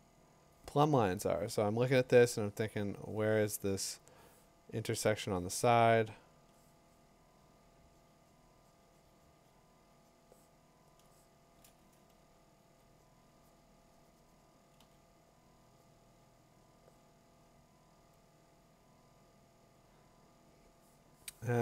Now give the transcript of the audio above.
plumb lines are. So I'm looking at this and I'm thinking, where is this intersection on the side?